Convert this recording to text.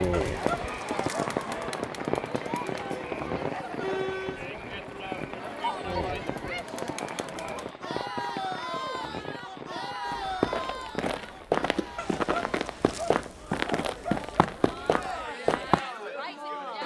(no speech)